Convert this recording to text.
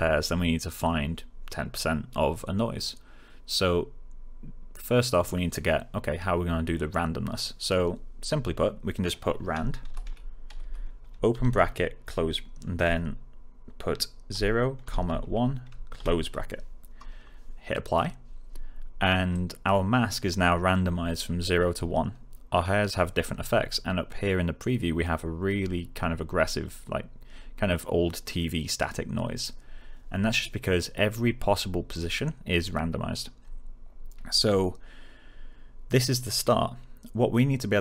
pairs, then we need to find 10% of a noise. So first off, we need to get, okay, how are we going to do the randomness? So simply put, we can just put rand, open bracket, close, and then put 0, 1, close bracket. Hit apply. And our mask is now randomized from 0 to 1. Our hairs have different effects, and up here in the preview we have a really kind of aggressive, like kind of old TV static noise. And that's just because every possible position is randomized. So this is the start. What we need to be able